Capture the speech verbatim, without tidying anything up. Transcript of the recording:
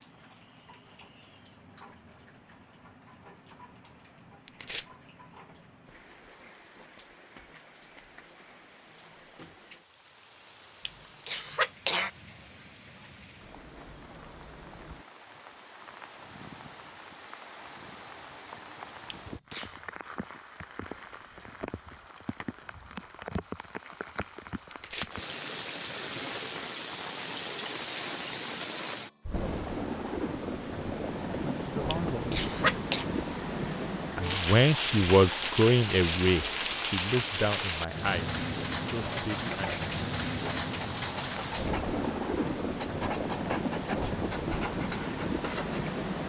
And when she was going away, she looked down in my eyes, so steady and sweet.